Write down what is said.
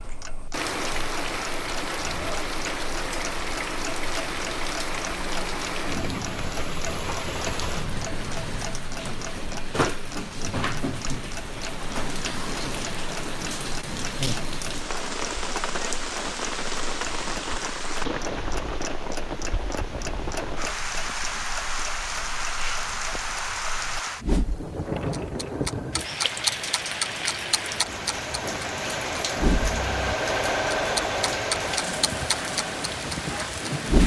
(no speech)